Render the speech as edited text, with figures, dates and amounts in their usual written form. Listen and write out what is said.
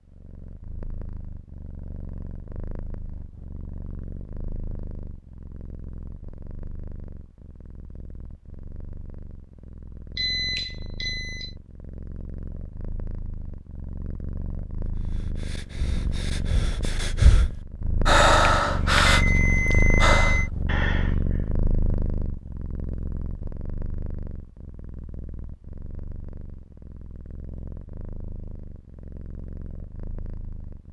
(no speech)